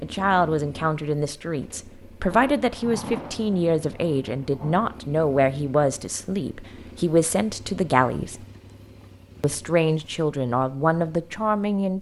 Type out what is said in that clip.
a child was encountered in the streets, provided that he was 15 years of age and did not know where he was to sleep, he was sent to the galleys. The strange children are one of the charming and